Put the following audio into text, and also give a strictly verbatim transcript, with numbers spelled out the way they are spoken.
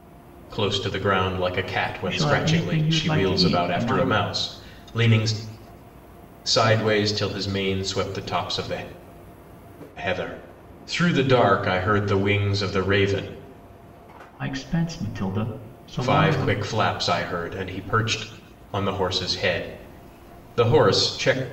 Close to the ground like a cat when scratchingly she wheels about after a mouse, leaning sideways till his mane swept the tops of the heather. Through the dark I heard the wings of the raven. I expense, Matilda. So Five quick flaps I heard, and he perched on the horse's head. The horse checked